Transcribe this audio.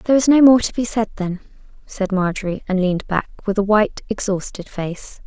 "There is no more to be said then," said Marjorie, and leaned back with a white, exhausted face.